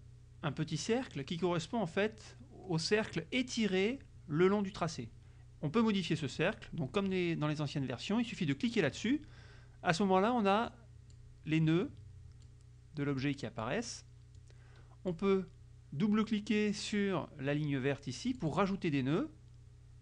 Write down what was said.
un petit cercle qui correspond en fait au cercle étiré le long du tracé. On peut modifier ce cercle, donc comme dans les anciennes versions, il suffit de cliquer là-dessus. À ce moment-là, on a les nœuds de l'objet qui apparaissent. On peut double-cliquer sur la ligne verte ici pour rajouter des nœuds.